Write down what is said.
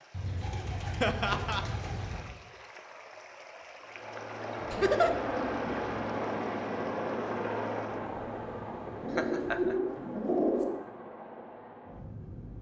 (no speech)